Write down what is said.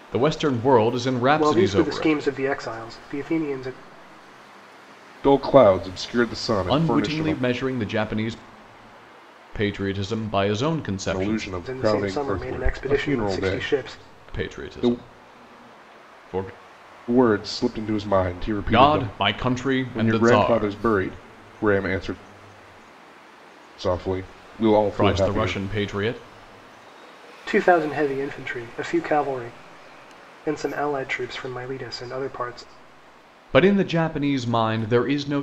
The Western world is in rhapsodies over it. Well, these were the schemes of the exiles. The Athenians had... Dull clouds obscured the sun and unwittingly measuring the Japanese patriotism by his own conception. An illusion of crowding summer made an expedition with 60 ships. Patriotism. The words slipped into his mind. He repeated God, them. My country, when and your grandfather's buried, Graham answered softly. We'll all feel happier. The Russian patriot. 2,000 heavy infantry, a few cavalry, and some allied troops from Miletus and other parts. But in the Japanese mind, there is no